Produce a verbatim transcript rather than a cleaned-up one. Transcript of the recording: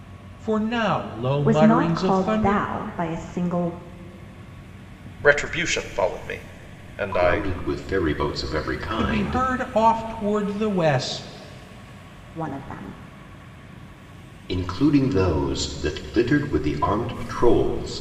For now, low was mutterings not called of thunder. Thou by a single. Retribution followed me, and crowded I. with ferry boats of every kind. Could be heard off toward the west. One of them. Including those that glittered with the armed patrols